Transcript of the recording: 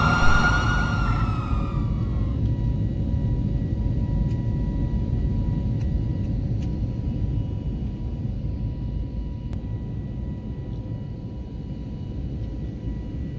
(no speech)